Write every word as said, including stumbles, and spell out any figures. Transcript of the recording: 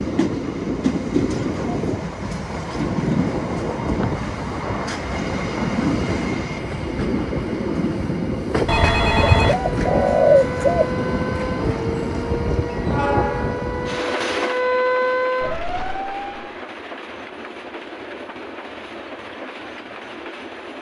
(no speech)